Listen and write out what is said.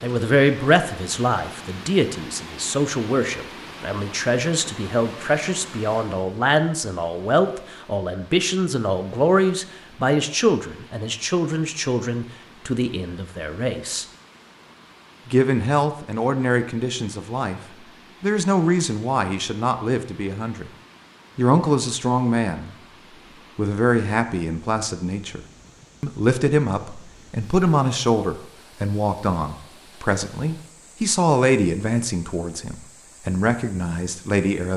They were the very breath of his life, the deities of his social worship, family treasures to be held precious beyond all lands and all wealth, all ambitions and all glories, by his children and his children's children to the end of their race. Given health and ordinary conditions of life, there is no reason why he should not live to be 100. Your uncle is a strong man, with a very happy and placid nature. Lifted him up and put him on his shoulder and walked on. Presently, he saw a lady advancing towards him and recognized Lady Arabella.